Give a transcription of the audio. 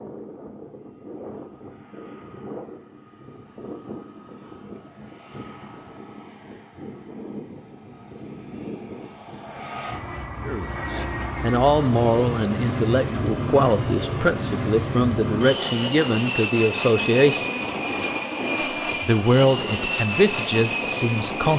And all moral and intellectual qualities principally from the direction given to the association. The world it envisages seems constantly